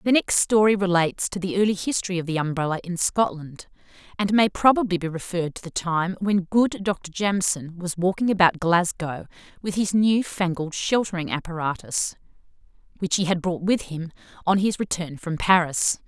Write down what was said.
The next story relates to the early history of the umbrella in Scotland, and may probably be referred to the time when good Dr. Jamson was walking about Glasgow with his new-fangled sheltering apparatus, which he had brought with him on his return from Paris.